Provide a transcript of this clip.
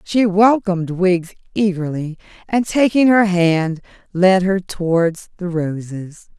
She welcomed Wiggs eagerly, and taking her hand, led her towards the roses.